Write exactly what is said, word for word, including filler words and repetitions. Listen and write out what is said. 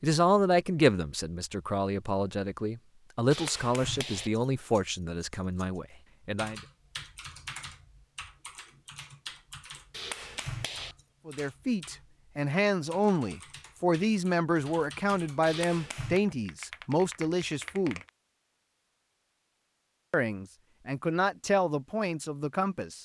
"It is all that I can give them," said Mister Crawley apologetically. "A little scholarship is the only fortune that has come in my way, and I..." For their feet and hands only, for these members were accounted by them dainties, most delicious food, and could not tell the points of the compass.